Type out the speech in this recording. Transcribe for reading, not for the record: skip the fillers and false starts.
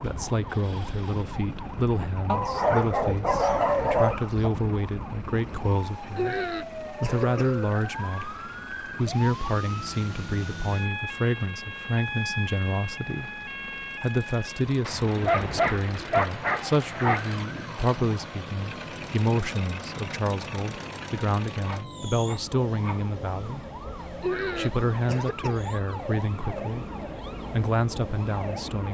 That slight girl with her little feet, little hands, little face, attractively overweighted by great coils of hair, with a rather large mouth, whose mere parting seemed to breathe upon you the fragrance of frankness and generosity, had the fastidious soul of an experienced poet. Such were the, properly speaking, emotions of Charles Gould. The ground again. The bell was still ringing in the valley. She put her hands up to her hair, breathing quickly, and glanced up and down the stony